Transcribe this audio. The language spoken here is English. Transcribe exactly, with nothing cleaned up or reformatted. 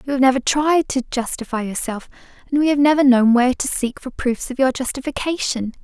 You have never tried to justify yourself, and we have never known where to seek for proofs of your justification.